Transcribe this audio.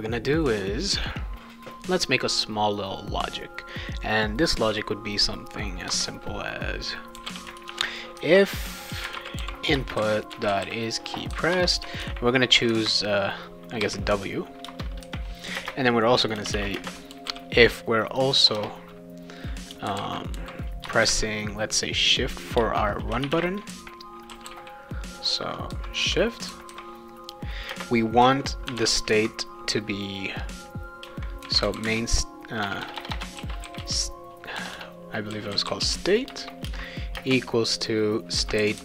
What we're gonna do is, let's make a small little logic, and this logic would be something as simple as if input dot is key pressed, we're gonna choose I guess W, and then we're also gonna say if we're also pressing, let's say, shift for our run button, so shift, we want the state to be, so main I believe it was called state equals to state